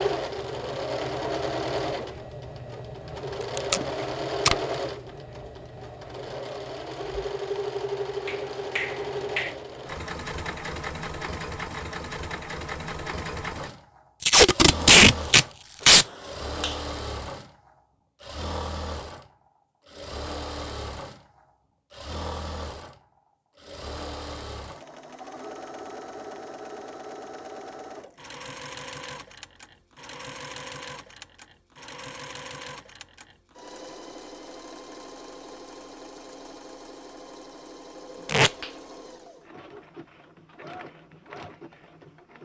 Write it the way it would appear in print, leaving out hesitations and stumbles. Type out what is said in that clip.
(no speech)